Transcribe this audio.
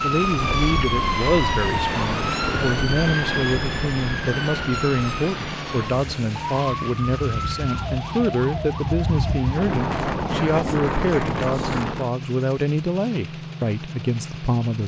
The ladies agreed that it was very strange, but were unanimously of opinion that it must be very important, or Dodson and Fogg would never have sent; and further, that the business being urgent, she ought to repair to Dodson and Fogg's without any delay. Right against the palm of the